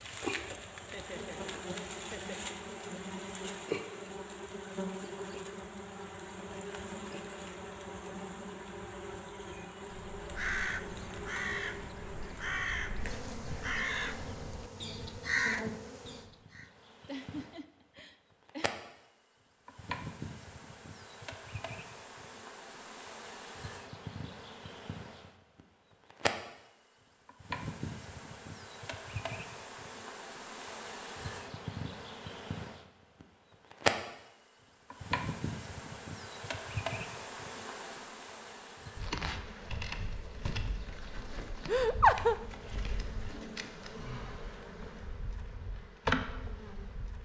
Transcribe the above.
(no speech)